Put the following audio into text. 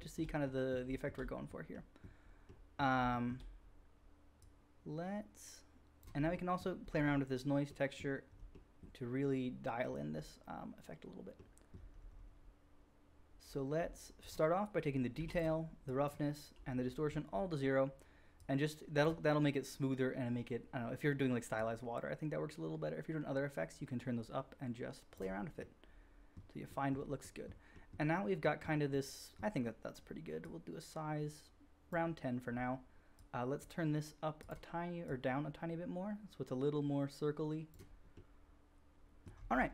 to see kind of the effect we're going for here. And now we can also play around with this noise texture to really dial in this effect a little bit. So let's start off by taking the detail, the roughness, and the distortion all to 0, and just that'll make it smoother and make it, I don't know, if you're doing like stylized water, I think that works a little better. If you're doing other effects, you can turn those up and just play around with it till you find what looks good. And now we've got kind of this, I think that's pretty good. We'll do a size around 10 for now. Let's turn this up a tiny, or down a tiny bit more, so it's a little more circle-y. All right,